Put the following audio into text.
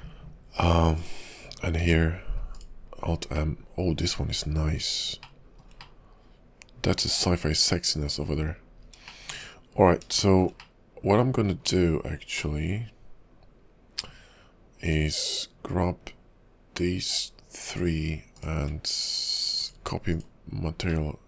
And here, Alt-M. Oh, this one is nice. That's a sci-fi sexiness over there. Alright, so what I'm gonna do actually is grab these three and copy material